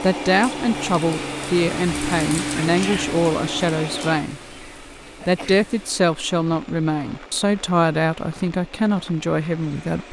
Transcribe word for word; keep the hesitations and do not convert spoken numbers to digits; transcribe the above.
that doubt and trouble, fear and pain, and anguish all are shadows vain, that death itself shall not remain. So tired out, I think I cannot enjoy heaven without